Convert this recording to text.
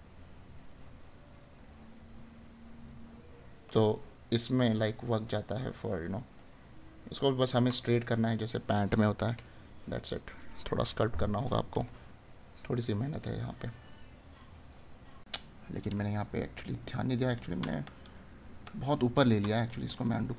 तो इसमें लाइक वक्त जाता है फॉर इसको बस हमें स्ट्रेट करना है जैसे पैंट में होता है, दैट्स इट। थोड़ा स्कल्प्ट करना होगा आपको, थोड़ी सी मेहनत है यहाँ पे, लेकिन मैंने यहाँ पे एक्चुअली ध्यान नहीं दिया। एक्चुअली मैंने बहुत ऊपर ले लिया एक्चुअली, इसको मैं अंडू